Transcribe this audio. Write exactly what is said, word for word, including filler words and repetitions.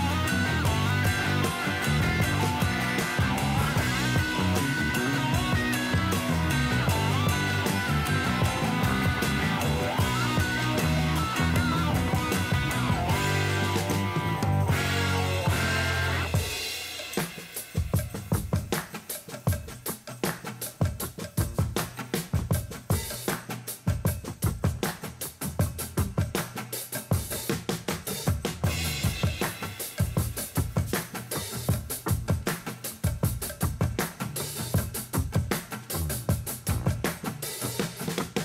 (no speech)